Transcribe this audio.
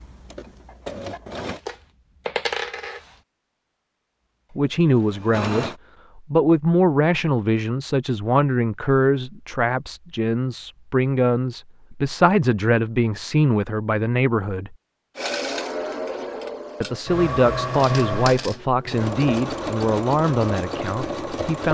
which he knew was groundless, but with more rational visions such as wandering curs, traps, jinns, spring guns, besides a dread of being seen with her by the neighborhood. That the silly ducks thought his wife a fox indeed, and were alarmed on that account, he found